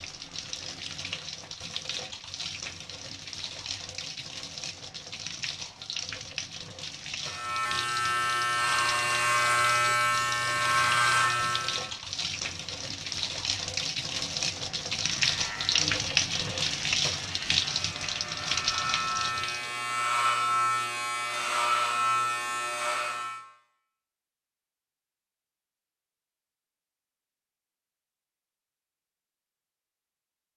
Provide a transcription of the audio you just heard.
(no speech)